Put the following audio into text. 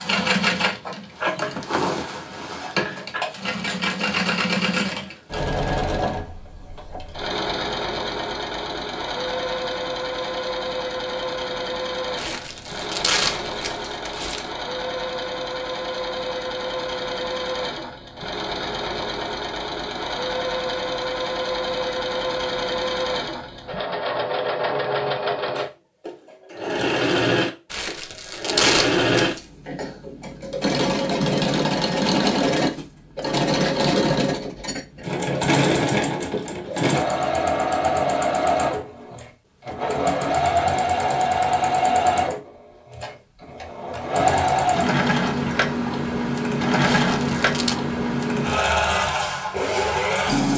(no speech)